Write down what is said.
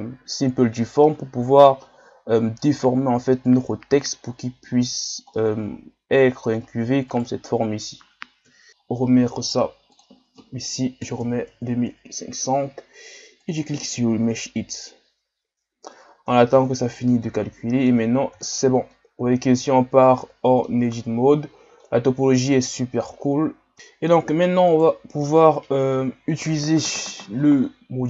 SimpleDeform pour pouvoir déformer en fait notre texte pour qu'il puisse être incluvé comme cette forme ici. On remet ça ici, je remets 2500 et je clique sur Mesh It. On attend que ça finisse de calculer et maintenant c'est bon. Vous voyez que si on part en Edit Mode, la topologie est super cool. Et donc maintenant on va pouvoir utiliser le module